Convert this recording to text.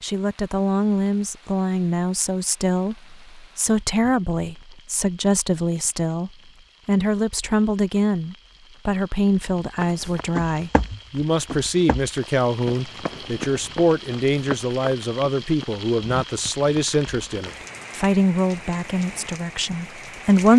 She looked at the long limbs lying now so still, so terribly, suggestively still, and her lips trembled again, but her pain-filled eyes were dry. You must perceive, Mr. Calhoun, that your sport endangers the lives of other people who have not the slightest interest in it. Fighting rolled back in its direction, and once